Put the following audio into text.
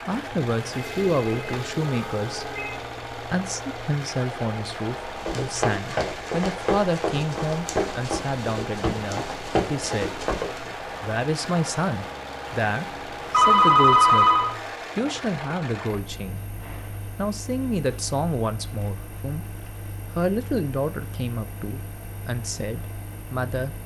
Afterwards, he flew away to a shoemaker's and set himself on his roof and sang. When the father came home and sat down to dinner, he said, "Where is my son?" "There," said the goldsmith. "You shall have the gold chain. Now sing me that song once more." Her little daughter came up too and said, "Mother,